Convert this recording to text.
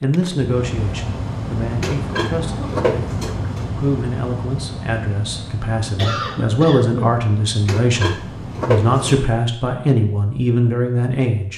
In this negotiation, the man chiefly trusted his wife, whom in eloquence, address, capacity, as well as in art and dissimulation, was not surpassed by anyone even during that age.